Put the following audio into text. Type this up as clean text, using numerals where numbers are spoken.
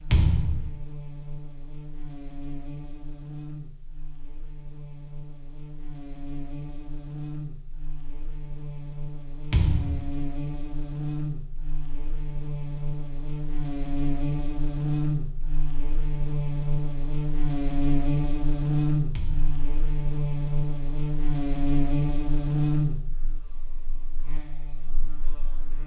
(no speech)